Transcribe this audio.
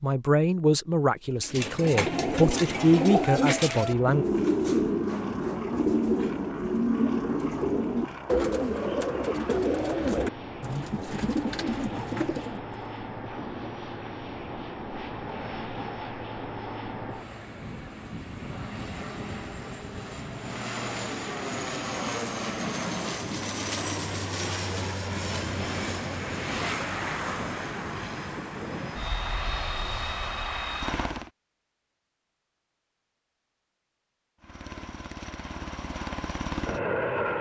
My brain was miraculously clear, but it grew weaker as the body lengthened.